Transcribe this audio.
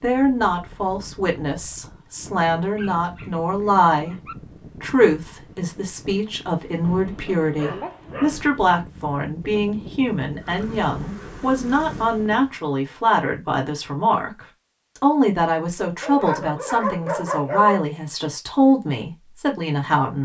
Bear not false witness, slander not nor lie. Truth is the speech of inward purity. Mr. Blackthorne, being human and young, was not unnaturally flattered by this remark. "Only that I was so troubled about something Mrs. O'Reilly has just told me," said Lena Houghton.